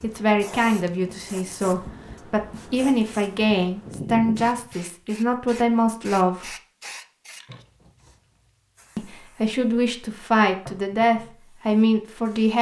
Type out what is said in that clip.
It's very kind of you to say so, but even if I gain, stern justice is not what I most love. I should wish to fight to the death, I mean for the